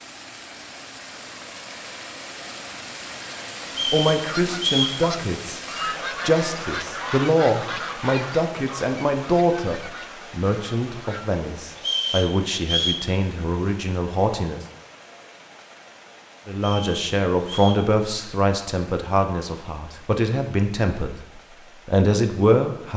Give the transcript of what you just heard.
O my Christian ducats, justice, the law, my ducats and my daughter! Merchant of Venice. I would she had retained her original haughtiness. A larger share of Front de Bœuf's thrice tempered hardness of heart, but it had been tempered, and as it were